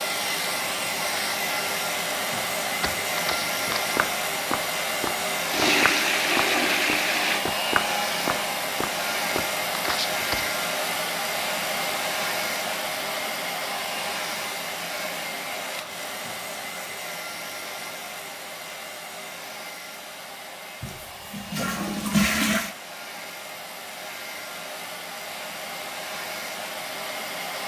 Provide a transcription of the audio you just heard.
(no speech)